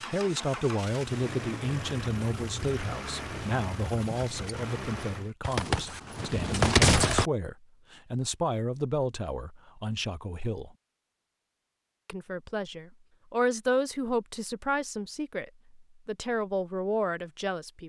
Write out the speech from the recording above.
Harry stopped a while to look at the ancient and noble State House, now the home also of the Confederate Congress, standing in Times Square, and the spire of the bell tower on Shockoe Hill. Confer pleasure, or as those who hope to surprise some secret, the terrible reward of jealous people.